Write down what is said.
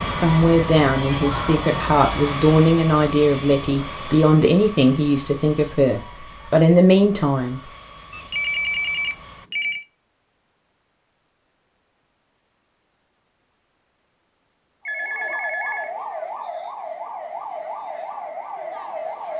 Somewhere down in his secret heart was dawning an idea of Letty beyond anything he used to think of her. But in the meantime...